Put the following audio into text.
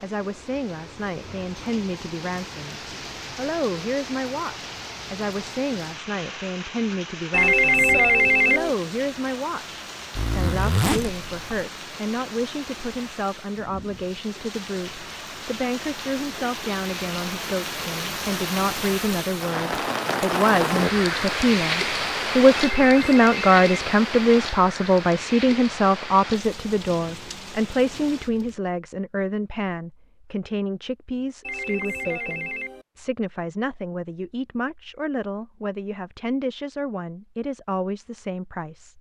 As I was saying last night, they intend me to be ransomed. Hello, here's my watch. As I was saying last night, they intend me to be ransomed. Hello, here's my watch. Stanislaus' feelings were hurt, and not wishing to put himself under obligations to the brute, the banker threw himself down again on his goatskin, and did not breathe another word. It was indeed Peppino, who was preparing to mount guard as comfortably as possible by seating himself opposite to the door, and placing between his legs an earthen pan, containing chickpeas stewed with bacon. It signifies nothing whether you eat much or little, whether you have 10 dishes or 1, it is always the same price.